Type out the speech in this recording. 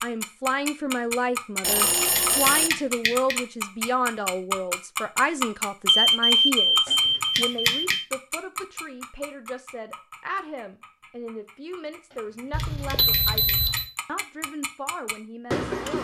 I am flying for my life, Mother, flying to the world which is beyond all worlds, for Eisenkopf is at my heels." When they reached the foot of the tree, Peter just said, "At him!" and in a few minutes there was nothing left of Eisenkopf. Not driven far when he met a squirrel.